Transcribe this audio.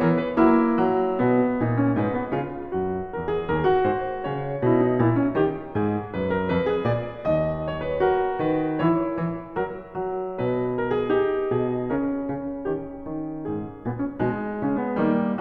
(no speech)